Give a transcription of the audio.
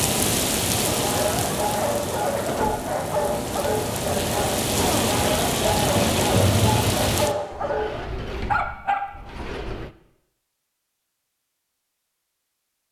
(no speech)